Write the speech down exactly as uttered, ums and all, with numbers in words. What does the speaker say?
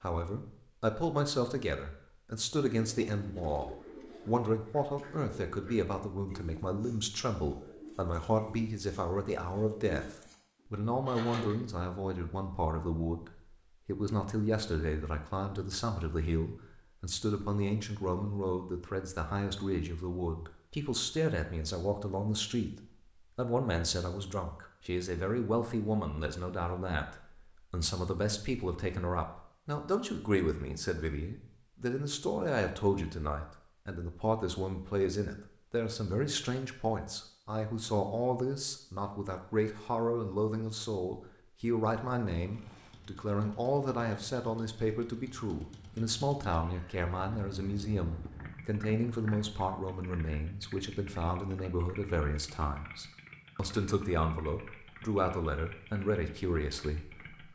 However, I pulled myself together and stood against the end wall, wondering what on earth there could be about the room to make my limbs tremble and my heart beat as if I were at the hour of death. But in all my wanderings I avoided one part of the wood. It was not till yesterday that I climbed to the summit of the hill and stood upon the ancient Roman road that threads the highest ridge of the wood. People stared at me as I walked along the street, and one man said I was drunk. She is a very wealthy woman, there's no doubt of that, and some of the best people have taken her up. Now, don't you agree with me, said Villiers, that in the story I have told you tonight, and in the part this woman plays in it, there are some very strange points? I who saw all this, not without great horror and loathing of soul, here write my name, declaring all that I have said on this paper to be true. In a small town near Kerman there is a museum, containing for the most part Roman remains, which have been found in the neighborhood at various times. Austin took the envelope, drew out the letter, and read it curiously.